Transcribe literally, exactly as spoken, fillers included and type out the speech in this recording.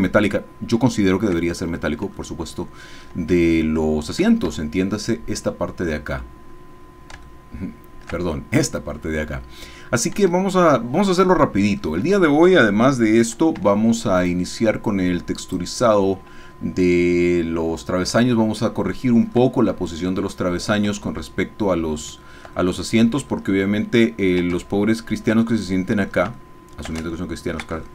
metálica. Yo considero que debería ser metálico, por supuesto, de los asientos. Entiéndase esta parte de acá. Perdón, esta parte de acá. Así que vamos a, vamos a hacerlo rapidito. El día de hoy, además de esto, vamos a iniciar con el texturizado de los travesaños. Vamos a corregir un poco la posición de los travesaños con respecto a los, a los asientos, porque obviamente eh, los pobres cristianos que se sienten acá, asumiendo que son cristianos,